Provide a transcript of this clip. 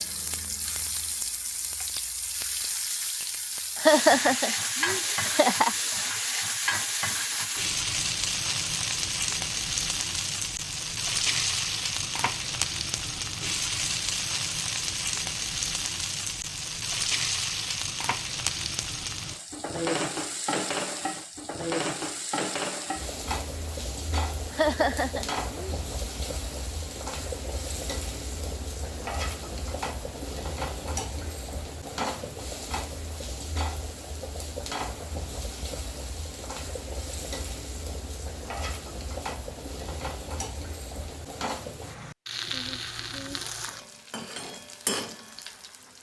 (no speech)